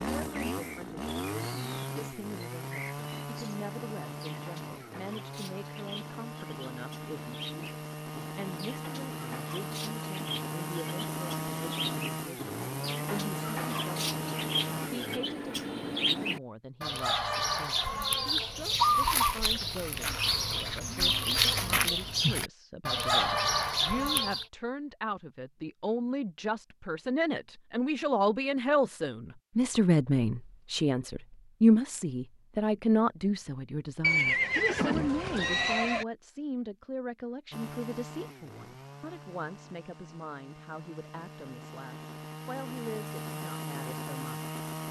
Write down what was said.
Listening to her husband, she nevertheless in general managed to make her uncomfortable enough with each other, and Mr. Wentworth did contend in the event of her opposition to his wishes. When he he hated to see more than he loved to think. He was just disinclined to go there, but for he got a little curious about the race. You have turned out of it the only just person in it, and we shall all be in hell soon. Mr. Redmain, she answered, you must see that I cannot do so at your desire. It was so annoying to find what seemed a clear recollection prove a deceitful one. Not at once make up his mind how he would act on this last. While he lived, it did not matter so much.